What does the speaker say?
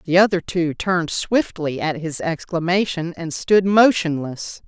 The other two turned swiftly at his exclamation and stood motionless.